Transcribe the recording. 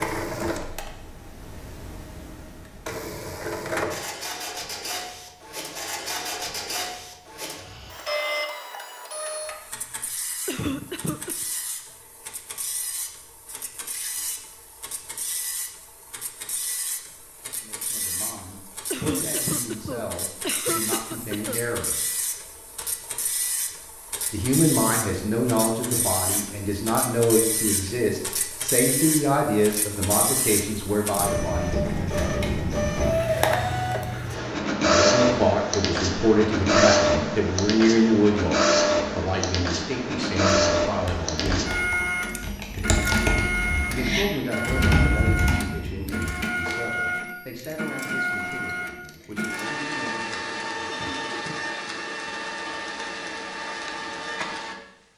The human mind has no knowledge of the body and does not know it to exist save through the ideas of the modifications whereby the body is controlled. The clock that was reported to the captain that we were nearing the woodlot, the light being distinctly seen as the fire of the wind. Before we got home on the running station in 1957, they sat around this continuity, which is